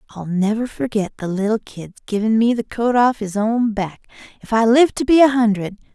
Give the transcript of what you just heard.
I'll never forget the little kid giving me the coat off his own back. If I live to be 100,